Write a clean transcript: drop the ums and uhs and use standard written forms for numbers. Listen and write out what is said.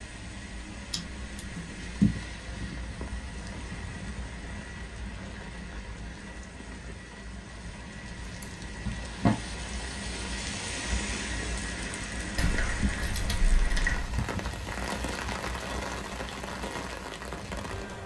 (no speech)